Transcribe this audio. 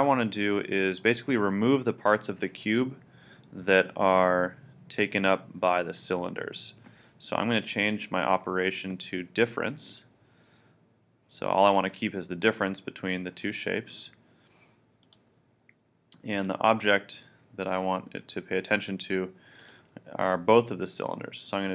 What I want to do is basically remove the parts of the cube that are taken up by the cylinders. So I'm going to change my operation to difference. So all I want to keep is the difference between the two shapes. And the object that I want it to pay attention to are both of the cylinders. So I'm going